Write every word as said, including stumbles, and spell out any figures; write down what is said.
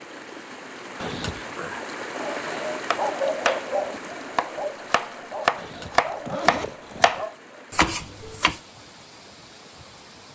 (no speech)